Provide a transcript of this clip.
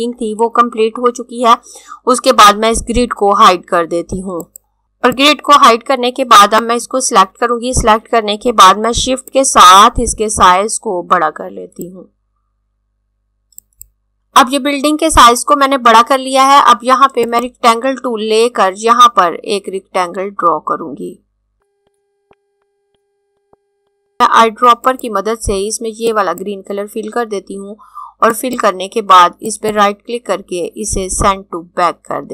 थी वो कंप्लीट हो चुकी है। उसके बाद मैं इस ग्रिड को हाइड कर देती हूँ और ग्रिड को हाइड करने के बाद अब मैं इसको सिलेक्ट करूंगी। सिलेक्ट करने के बाद मैं शिफ्ट के साथ इसके साइज को बड़ा कर लेती हूँ। अब ये बिल्डिंग के साइज को मैंने बड़ा कर लिया है। अब यहाँ पे मैं रेक्टेंगल टूल लेकर यहाँ पर एक रेक्टेंगल ड्रॉ करूंगी। मैं आई ड्रॉपर की मदद से इसमें ये वाला ग्रीन कलर फिल कर देती हूँ और फिल करने के बाद इस पे राइट क्लिक करके इसे सेंड टू बैक कर दे।